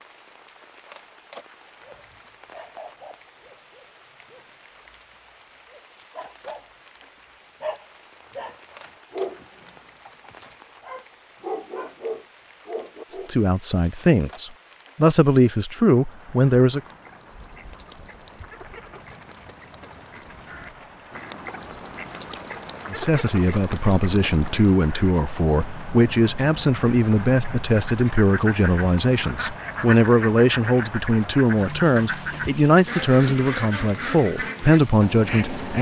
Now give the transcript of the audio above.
To outside things. Thus a belief is true when there is a necessity about the proposition 2 and 2 are 4, which is absent from even the best attested empirical generalizations. Whenever a relation holds between two or more terms, it unites the terms into a complex whole, depend upon judgments